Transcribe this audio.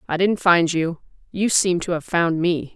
I didn't find you. You seem to have found me.